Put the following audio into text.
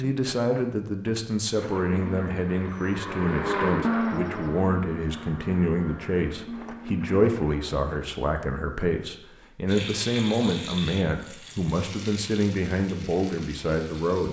He decided that the distance separating them had increased to an extent which warranted his continuing the chase. He joyfully saw her slacken her pace, and at the same moment a man, who must have been sitting behind a boulder beside the road,